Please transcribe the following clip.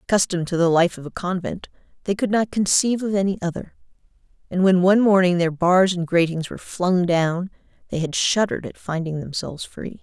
Accustomed to the life of a convent, they could not conceive of any other. And when one morning their bars and gratings were flung down, they had shuddered at finding themselves free.